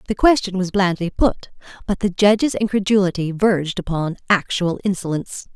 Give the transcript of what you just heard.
The question was blandly put, but the judge's incredulity verged upon actual insolence.